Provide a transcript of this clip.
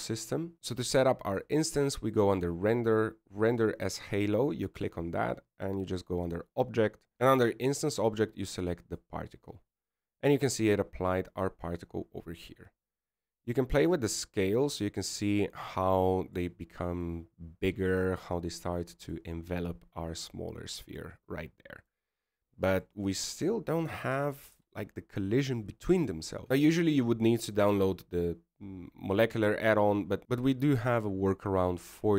system. So to set up our instance, we go under render as Halo. You click on that and you just go under object, and under instance object, you select the particle. And you can see it applied our particle over here. You can play with the scale so you can see how they become bigger, how they start to envelop our smaller sphere right there. But we still don't have like the collision between themselves. Now, usually you would need to download the molecular add-on, but we do have a workaround for